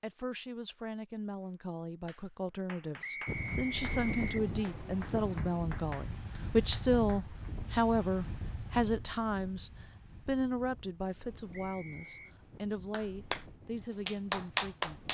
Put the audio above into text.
At first she was frantic and melancholy by quick alternatives. Then she sunk into a deep and settled melancholy, which still, however, has at times been interrupted by fits of wildness, and of late these have again been frequent.